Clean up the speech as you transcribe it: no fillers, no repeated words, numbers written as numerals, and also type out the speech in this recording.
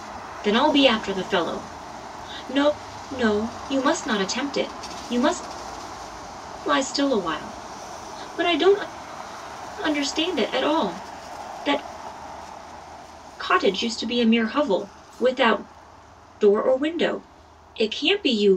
Then I'll be after the fellow. No, you must not attempt it. You must lie still a while. But I don't understand it at all. That cottage used to be a mere hovel, without door or window. It can't be you